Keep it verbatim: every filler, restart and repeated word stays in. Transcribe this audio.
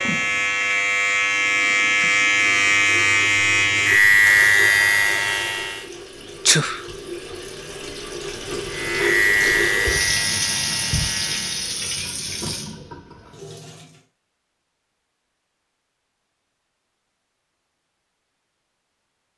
(no speech)